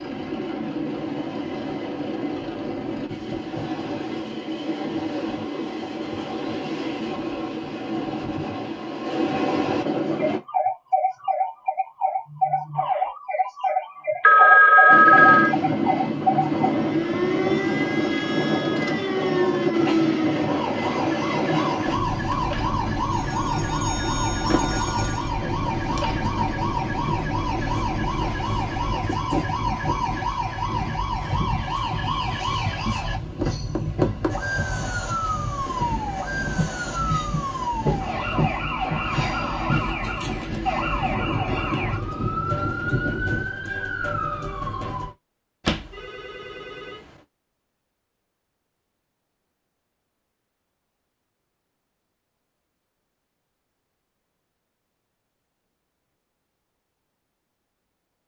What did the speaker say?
(no speech)